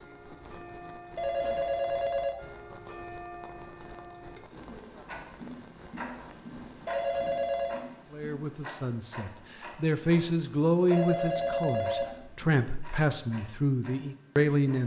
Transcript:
Flare with the sunset, their faces glowing with its colors, tramp past me through the railing and